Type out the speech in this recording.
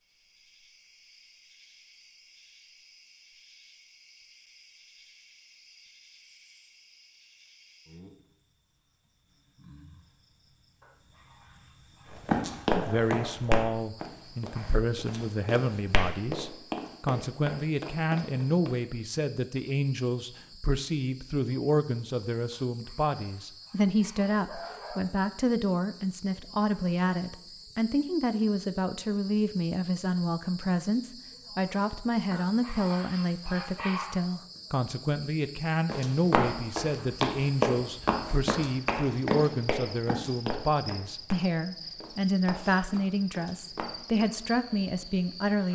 Very small in comparison with the heavenly bodies. Consequently, it can in no way be said that the angels perceive through the organs of their assumed bodies. Then he stood up, went back to the door, and sniffed audibly at it, and thinking that he was about to relieve me of his unwelcome presence, I dropped my head on the pillow and lay perfectly still. Consequently, it can in no way be said that the angels perceive through the organs of their assumed bodies. The hair, and in their fascinating dress, they had struck me as being utterly